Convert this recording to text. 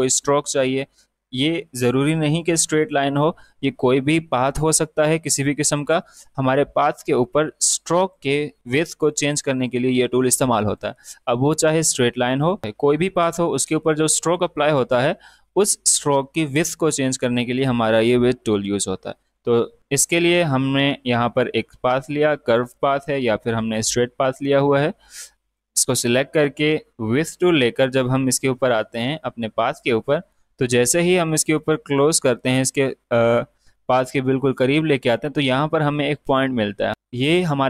कोई स्ट्रोक चाहिए। ये ज़रूरी नहीं कि स्ट्रेट लाइन हो, ये कोई भी पाथ हो सकता है किसी भी किस्म का। हमारे पाथ के ऊपर स्ट्रोक के विड्थ को चेंज करने के लिए ये टूल इस्तेमाल होता है। अब वो चाहे स्ट्रेट लाइन हो, कोई भी पाथ हो, उसके ऊपर जो स्ट्रोक अप्लाई होता है उस स्ट्रोक की विड्थ को चेंज करने के लिए हमारा ये विड्थ टूल यूज़ होता है। तो इसके लिए हमने यहाँ पर एक पाथ लिया, कर्व पाथ है या फिर हमने स्ट्रेट पाथ लिया हुआ है। इसको सिलेक्ट करके विड्थ टूल लेकर जब हम इसके ऊपर आते हैं अपने पाथ के ऊपर, तो जैसे ही हम इसके ऊपर क्लोज करते हैं, इसके पाथ के बिल्कुल करीब लेके आते हैं, तो यहाँ पर हमें एक पॉइंट मिलता है। ये हमारे